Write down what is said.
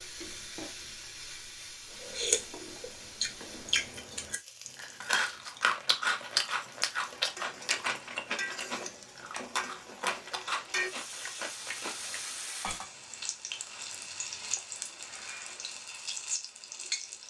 (no speech)